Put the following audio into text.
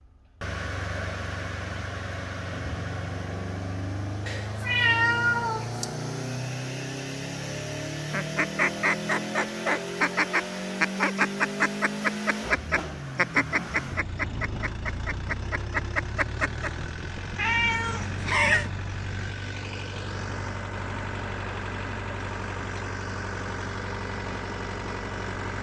(no speech)